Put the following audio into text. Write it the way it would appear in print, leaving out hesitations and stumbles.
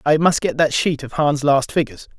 I must get that sheet of Hahn's last figures.